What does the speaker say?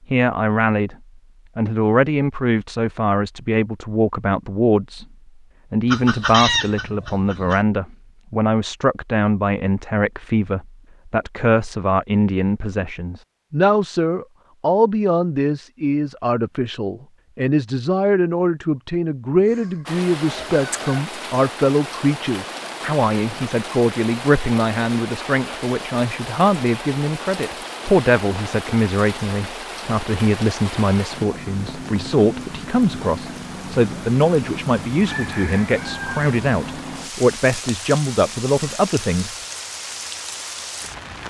Here I rallied, and had already improved so far as to be able to walk about the wards, and even to bask a little upon the veranda, when I was struck down by enteric fever, that curse of our Indian possessions. Now, sir, all beyond this is artificial, and is desired in order to obtain a greater degree of respect from our fellow creatures. How are you? He said cordially, gripping my hand with a strength for which I should hardly have given him credit. Poor devil, he said commiseratingly, after he had listened to my misfortunes, every sort that he comes across, so that the knowledge which might be useful to him gets crowded out, or at best is jumbled up with a lot of other things.